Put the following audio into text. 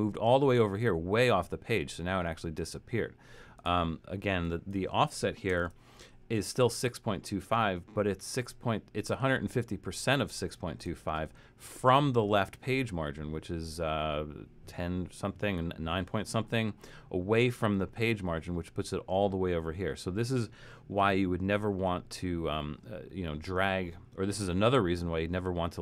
moved all the way over here, way off the page. So now it actually disappeared. Again, the offset here is still 6.25, but it's 150% of 6.25 from the left page margin, which is 10 something, 9 point something, away from the page margin, which puts it all the way over here. So this is why you would never want to, drag, or this is another reason why you'd never want to